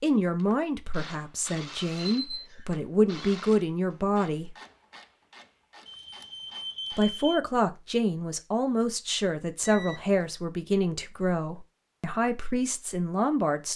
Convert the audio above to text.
"In your mind, perhaps," said Jane, "but it wouldn't be good in your body." By 4 o'clock Jane was almost sure that several hairs were beginning to grow. High priests in Lombard